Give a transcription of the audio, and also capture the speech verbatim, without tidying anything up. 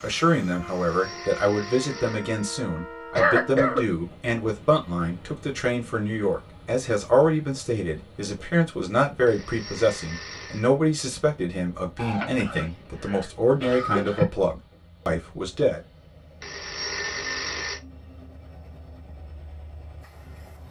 Assuring them, however, that I would visit them again soon, I bid them adieu, and with Buntline took the train for New York. As has already been stated, his appearance was not very prepossessing, and nobody suspected him of being anything but the most ordinary kind of a plug. His wife was dead.